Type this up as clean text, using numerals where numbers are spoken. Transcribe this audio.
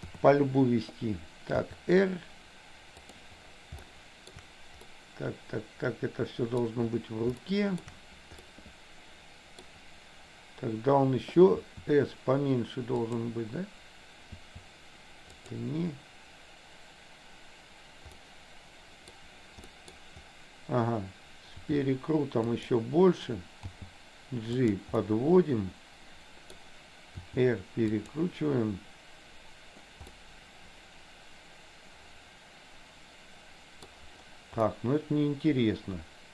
пальбу вести. Так, R. Так, это все должно быть в руке. Тогда он еще S поменьше должен быть, да? Это не... Ага, с перекрутом еще больше. G подводим. R перекручиваем. Так, ну это неинтересно.